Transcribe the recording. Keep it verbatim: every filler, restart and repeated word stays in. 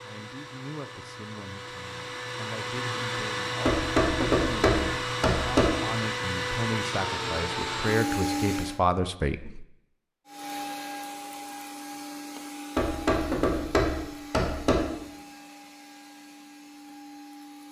I indeed knew what the sin when it came, and I did indeed honor and atoning sacrifice with prayer to escape his father's fate.